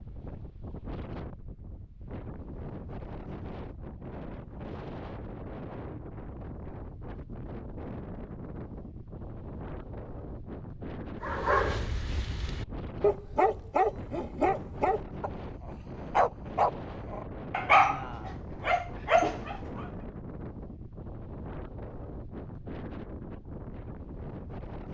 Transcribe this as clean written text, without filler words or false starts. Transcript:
Yeah.